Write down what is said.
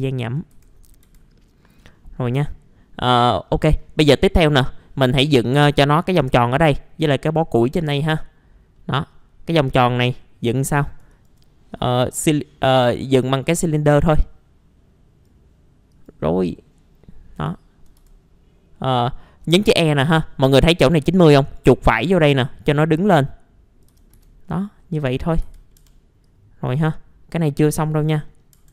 gian nhẩm rồi nha. Ok, bây giờ tiếp theo nè, mình hãy dựng cho nó cái vòng tròn ở đây với lại cái bó củi trên đây ha. Đó, cái vòng tròn này dựng sao? Dựng bằng cái cylinder thôi. Rồi. Đó. Nhấn chữ E nè ha. Mọi người thấy chỗ này 90 không? Chuột phải vô đây nè cho nó đứng lên. Đó, như vậy thôi. Rồi ha. Cái này chưa xong đâu nha.